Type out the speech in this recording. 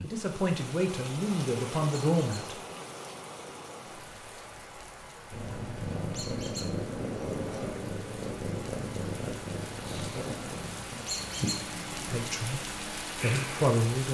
The disappointed waiter lingered upon the doormat. Patron, they quarrelled